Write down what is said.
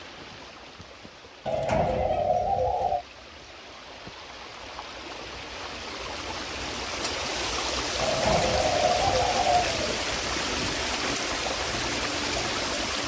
(no speech)